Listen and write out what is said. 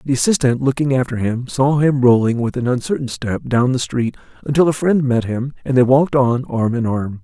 The assistant looking after him saw him rolling with an uncertain step down the street until a friend met him and they walked on arm in arm.